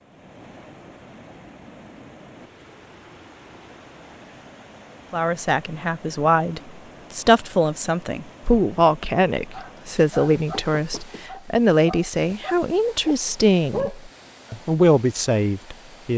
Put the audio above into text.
Flour sack and half as wide, stuffed full of something. "Ooh, volcanic," says the leading tourist. And the ladies say, "How interesting." "We'll be saved," he